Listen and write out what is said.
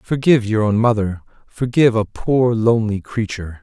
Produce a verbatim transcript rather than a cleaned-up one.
Forgive your own mother. Forgive a poor, lonely creature.